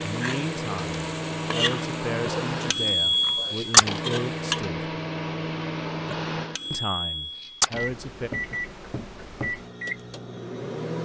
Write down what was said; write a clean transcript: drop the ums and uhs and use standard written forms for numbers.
In the meantime, Herod's affairs in Judea were in an ill state. Herod's affairs